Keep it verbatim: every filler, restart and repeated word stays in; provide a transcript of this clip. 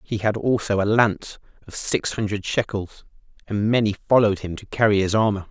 He had also a lance of six hundred shekels, and many followed him to carry his armour.